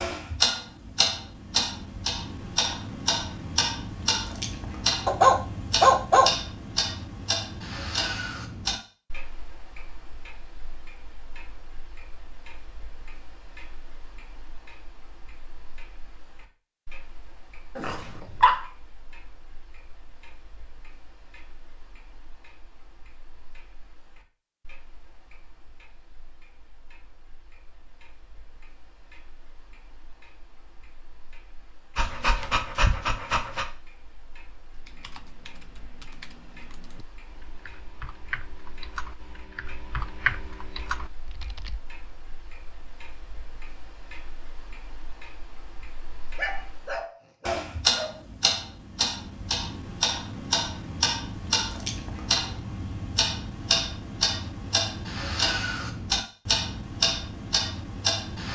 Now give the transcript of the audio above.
(no speech)